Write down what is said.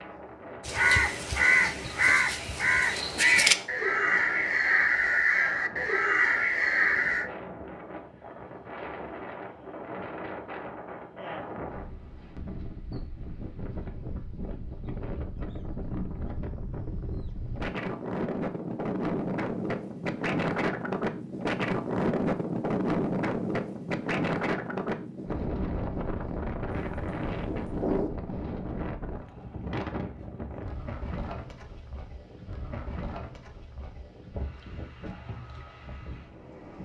(no speech)